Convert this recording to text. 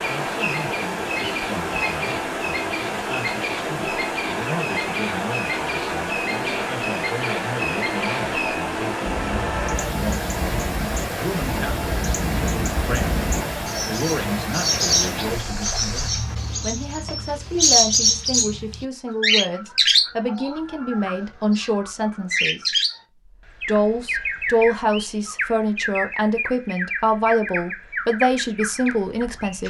When he has successfully learned to distinguish a few single words, a beginning can be made on short sentences. Dolls, dollhouses, furniture and equipment are valuable, but they should be simple, inexpensive